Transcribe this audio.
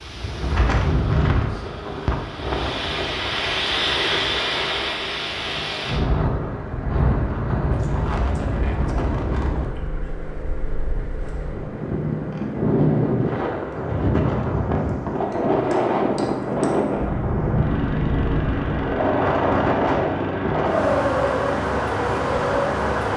(no speech)